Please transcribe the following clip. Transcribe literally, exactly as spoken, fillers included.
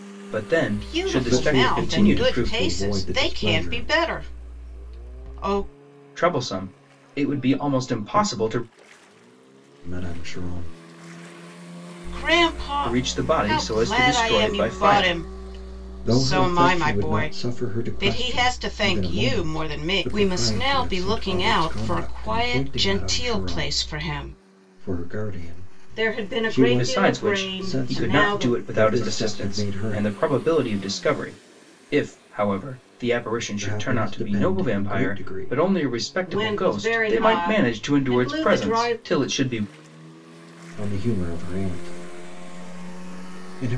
But then, beautiful should the spectre continue to prove paces, to they can't be better. Oh, troublesome. It would be almost impossible to Madame Chiron. Grandpa, reach the body so as to destroy it by fire. So am I, my boy. But he has to thank you more than me. We must now be looking out for a quiet, genteel place for him. For her guardian. There had been a great Besides deal of rain, which, he could not do it without his assistance, and the probability of discovery. If, however, the apparition should turn out to be no vampire, but only a respectable ghost, they might manage to endure its presence till it should be... On the humor of her aunt.